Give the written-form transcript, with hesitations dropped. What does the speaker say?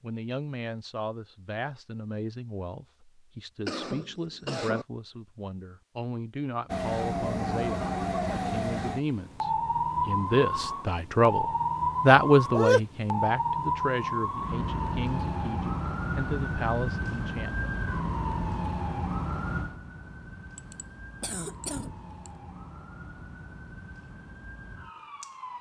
When the young man saw this vast and amazing wealth, he stood speechless and breathless with wonder. Only do not call upon Zadok, the king of the demons, in this thy trouble. That was the way he came back to the treasure of the ancient kings of Egypt and to the palace of enchantment.